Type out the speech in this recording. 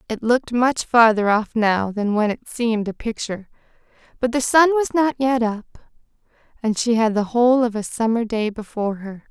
It looked much farther off now than when it seemed a picture, but the sun was not yet up, and she had the whole of a summer day before her.